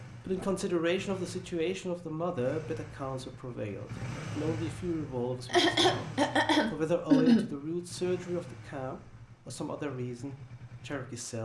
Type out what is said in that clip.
But in consideration of the situation of the mother, better counsel prevailed, and only a few revolvers were found. For whether owing to the rude surgery of the cow or some other reason, Cherokee Sal